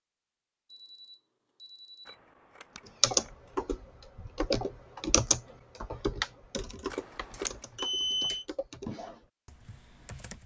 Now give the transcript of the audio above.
(no speech)